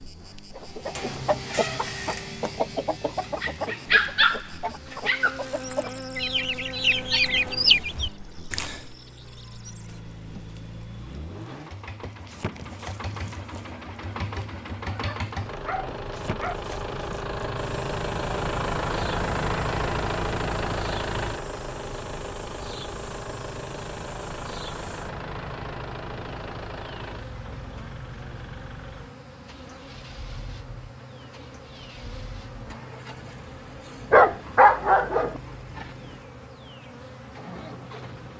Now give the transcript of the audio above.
(no speech)